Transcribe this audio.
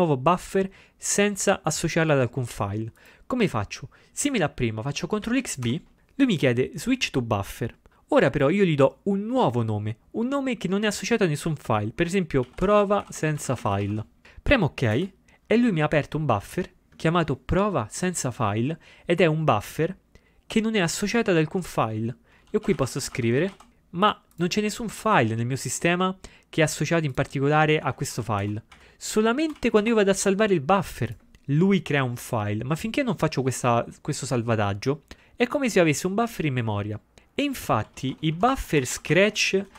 nuovo buffer senza associarla ad alcun file. Come faccio? Simile a prima, faccio CTRL-XB, lui mi chiede switch to buffer. Ora però io gli do un nuovo nome, un nome che non è associato a nessun file, per esempio prova senza file. Premo OK e lui mi ha aperto un buffer chiamato prova senza file ed è un buffer che non è associato ad alcun file. Io qui posso scrivere, ma non c'è nessun file nel mio sistema che è associato in particolare a questo file. Solamente quando io vado a salvare il buffer lui crea un file, ma finché non faccio questo salvataggio è come se io avessi un buffer in memoria. E infatti i buffer Scratch